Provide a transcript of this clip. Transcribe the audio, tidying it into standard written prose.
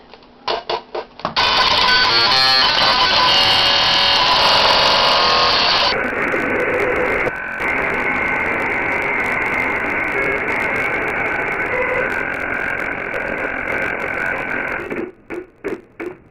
(no speech)